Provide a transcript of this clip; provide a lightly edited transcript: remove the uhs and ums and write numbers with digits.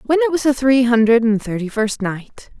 When it was the 331st night,